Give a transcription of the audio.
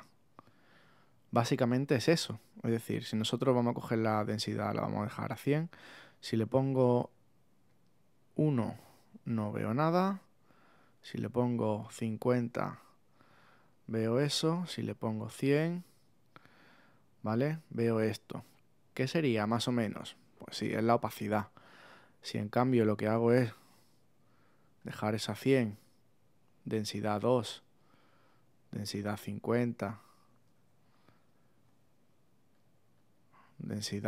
Básicamente es eso. Es decir, si nosotros vamos a coger la densidad, la vamos a dejar a 100. Si le pongo 1, no veo nada. Si le pongo 50, veo eso. Si le pongo 100, ¿vale? Veo esto. ¿Qué sería más o menos? Pues sí, es la opacidad. Si en cambio lo que hago es dejar esa 100, densidad 2, densidad 50, densidad